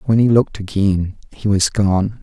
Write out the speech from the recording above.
When he looked again, he was gone.